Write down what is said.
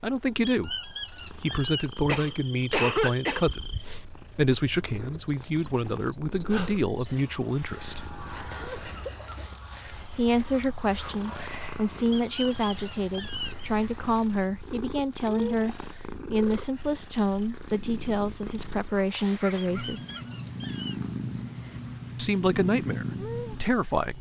I don't think you do. He presented Thorndyke and me to our client's cousin, and as we shook hands, we viewed one another with a good deal of mutual interest. He answered her question, and seeing that she was agitated, trying to calm her, he began telling her, in the simplest tone, the details of his preparation for the races. Seemed like a nightmare, terrifying.